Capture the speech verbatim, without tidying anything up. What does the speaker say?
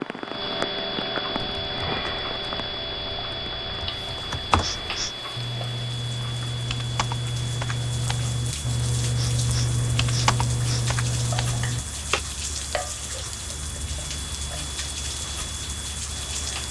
(no speech)